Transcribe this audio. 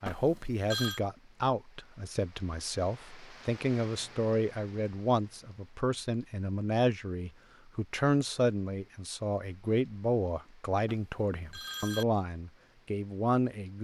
I hope he hasn't got out, I said to myself, thinking of a story I read once of a person in a menagerie who turned suddenly and saw a great boa gliding toward him on the line, gave one a